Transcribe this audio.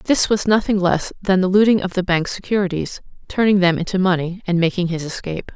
This was nothing less than the looting of the bank's securities, turning them into money and making his escape.